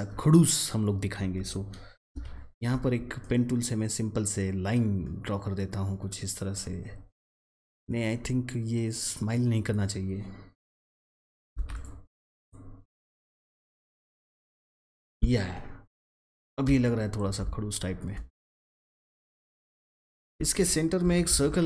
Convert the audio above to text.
खड़ूस हम लोग दिखाएंगे। सो यहाँ पर एक पेन टूल से मैं सिंपल से लाइन ड्रॉ कर देता हूँ कुछ इस तरह से। नहीं, आई थिंक ये स्माइल नहीं करना चाहिए, अब ये लग रहा है थोड़ा सा खड़ूस टाइप में। इसके सेंटर में एक सर्कल